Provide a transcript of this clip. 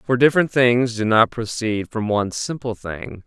For different things do not proceed from one simple thing,